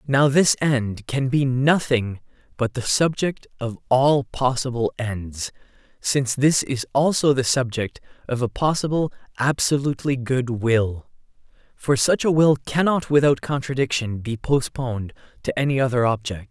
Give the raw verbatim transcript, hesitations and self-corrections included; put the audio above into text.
Now this end can be nothing but the subject of all possible ends, since this is also the subject of a possible absolutely good will. For such a will cannot without contradiction be postponed to any other object.